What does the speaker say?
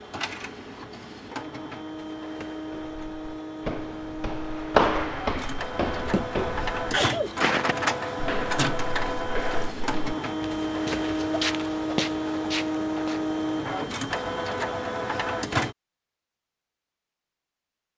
(no speech)